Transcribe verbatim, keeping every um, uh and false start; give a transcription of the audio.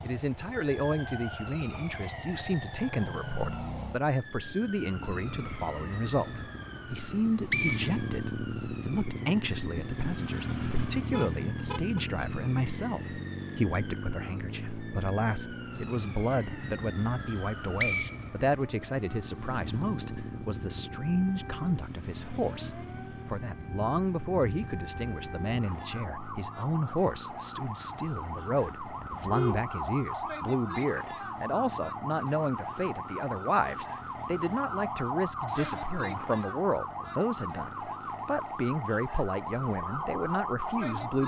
It is entirely owing to the humane interest you seem to take in the report that I have pursued the inquiry to the following result. He seemed dejected and looked anxiously at the passengers, particularly at the stage driver and myself. He wiped it with her handkerchief, but alas, it was blood that would not be wiped away. But that which excited his surprise most was the strange conduct of his horse, for that, long before he could distinguish the man in the chair, his own horse stood still in the road, flung back his ears, blew beard, and also, not knowing the fate of the other wives, they did not like to risk disappearing from the world as those had done. But being very polite young women, they would not refuse blue